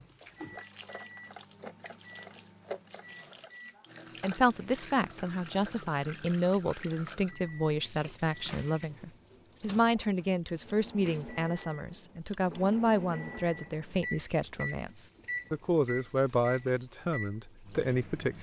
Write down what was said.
and felt that this fact somehow justified and ennobled his instinctive boyish satisfaction in loving her. His mind turned again to his first meeting with Anna Summers, and took up one by one the threads of their faintly sketched romance. The causes whereby they are determined to any particular